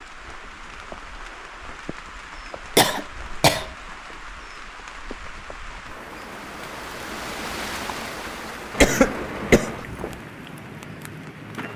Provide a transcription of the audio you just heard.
(no speech)